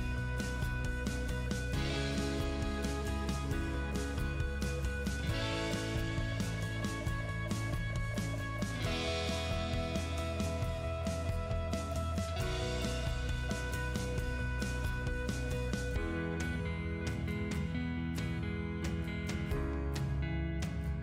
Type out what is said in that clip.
(no speech)